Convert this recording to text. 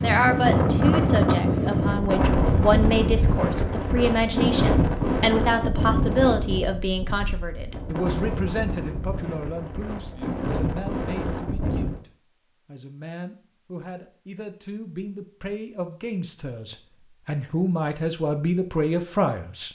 There are but two subjects upon which one may discourse with a free imagination, and without the possibility of being controverted. It was represented in popular Lampoon's view as a man made to be duped, as a man who had hitherto been the prey of gamesters, and who might as well be the prey of friars.